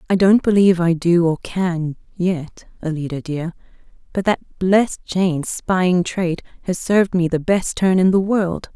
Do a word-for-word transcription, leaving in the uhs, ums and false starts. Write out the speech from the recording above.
I don't believe I do or can yet, Alida dear, but that blessed Jane's spying trait has served me the best turn in the world.